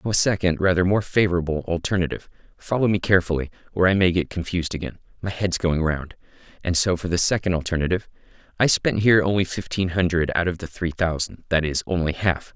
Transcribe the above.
A second, rather more favorable alternative. Follow me carefully, or I may get confused again. My head's going round. And so for the second alternative, I spent here only 1,500 out of the 3,000, that is, only half.